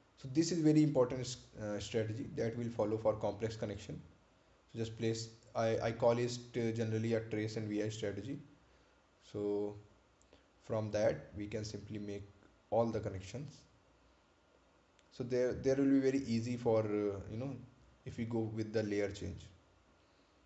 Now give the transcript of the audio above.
So this is very important strategy that we'll follow for complex connection. So just place, I call it generally a trace and VI strategy. So from that we can simply make all the connections. So there will be very easy for if we go with the layer change.